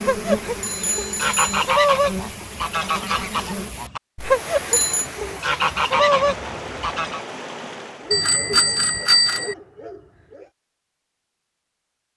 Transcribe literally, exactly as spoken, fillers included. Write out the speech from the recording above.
(no speech)